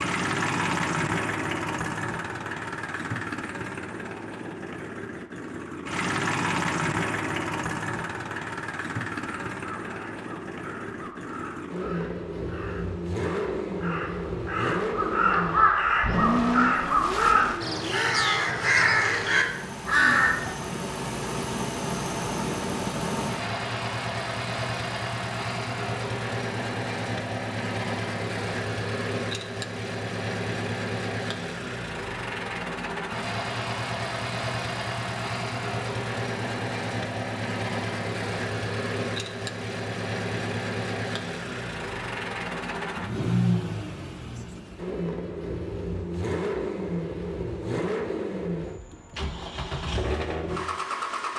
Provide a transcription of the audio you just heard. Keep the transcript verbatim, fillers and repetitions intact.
(no speech)